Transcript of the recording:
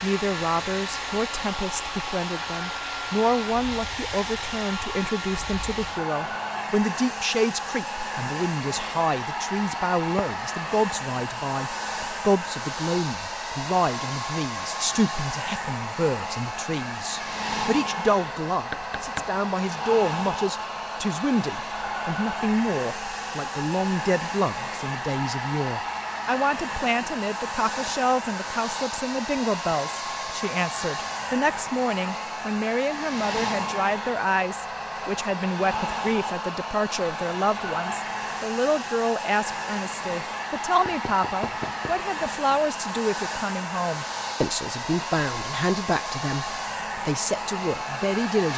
Neither robbers nor tempest befriended them, nor one lucky overturn to introduce them to the hero. When the deep shades creep and the wind is high, the trees bow low as the gods ride by, gods of the gloaming who ride on the breeze, stooping to heckle birds in the trees. But each dull glug sits down by his door and mutters, "'Tis windy," and nothing more, like the long dead glugs in the days of yore. "I want to plant in it the cockleshells and the cowslips and the dingle bells," she answered. The next morning, when Mary and her mother had dried their eyes, which had been wet with grief at the departure of their loved ones, the little girl asked earnestly, "But tell me, Papa, what had the flowers to do with your coming home?" Utensils had been found and handed back to them. They set to work very diligently